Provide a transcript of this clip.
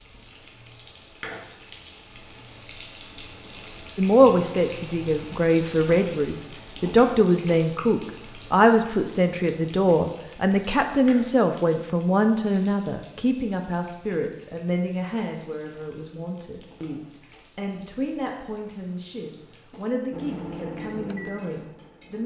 The Moor was set to dig a grave for Redruth. The doctor was named Cook. I was put sentry at the door, and the captain himself went from one to another, keeping up our spirits and lending a hand wherever it was wanted. And between that point and the ship, one of the gigs kept coming and going. The